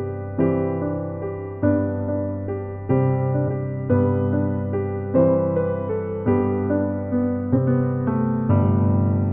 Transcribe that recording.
(no speech)